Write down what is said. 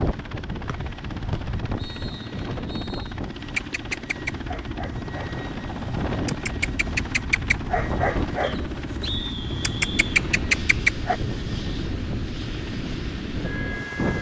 (no speech)